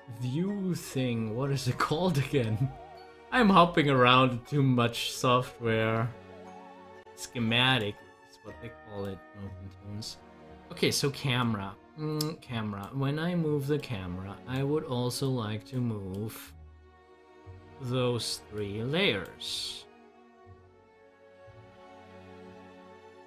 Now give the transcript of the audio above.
view thing. What is it called again? I'm hopping around too much software. Schematic is what they call it. Okay, so camera. Camera. When I move the camera, I would also like to move those 3 layers.